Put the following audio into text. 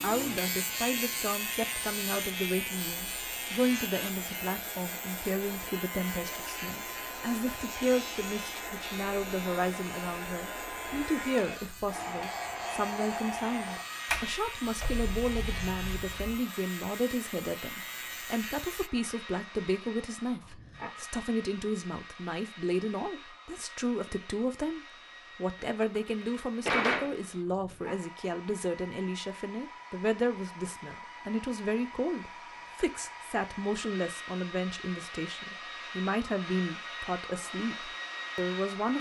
Aouda, despite the storm, kept coming out of the waiting room, going to the end of the platform and peering through the tempest of snow, as if to pierce the mist which narrowed the horizon around her, and to hear, if possible, some welcome sound. A short, muscular, bow-legged man with a friendly grin nodded his head at them, and cut off a piece of black tobacco with his knife, stuffing it into his mouth, knife, blade and all. That's true of the two of them. Whatever they can do for Mr. Baker is law for Ezekiel Blizzard and Alicia Finney. The weather was dismal, and it was very cold. Fix sat motionless on a bench in the station. He might have been thought asleep. There was one